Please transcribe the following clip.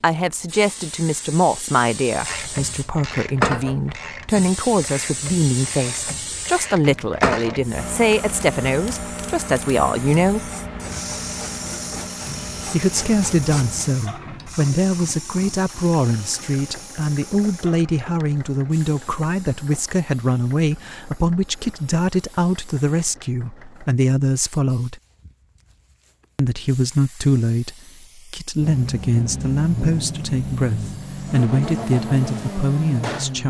I have suggested to Mr. Moss, my dear, Mr. Parker intervened, turning towards us with beaming face. Just a little early dinner, say at Stefano's, just as we are, you know. He had scarcely done so, when there was a great uproar in the street, and the old lady hurrying to the window cried that Whisker had run away, upon which Kit darted out to the rescue, and the others followed. And that he was not too late, Kit leant against a lamp-post to take breath, and waited the advent of the pony and its charge.